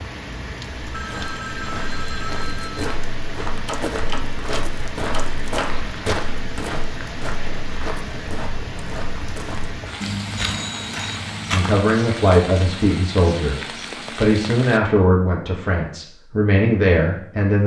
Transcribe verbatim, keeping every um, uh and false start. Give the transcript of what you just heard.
Covering the flight of his beaten soldiers, but he soon afterward went to France, remaining there and in